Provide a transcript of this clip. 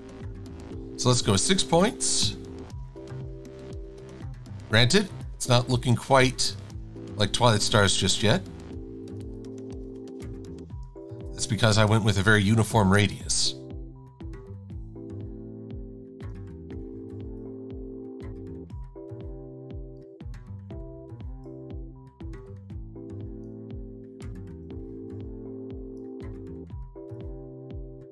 So let's go 6 points. Granted, it's not looking quite like Twilight Stars just yet. It's because I went with a very uniform radius.